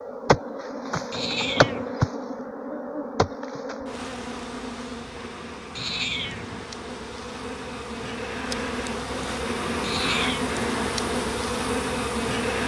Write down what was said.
(no speech)